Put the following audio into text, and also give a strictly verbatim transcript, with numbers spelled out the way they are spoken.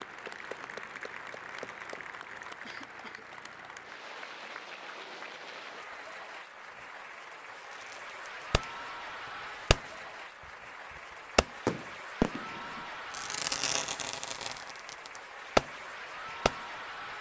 (no speech)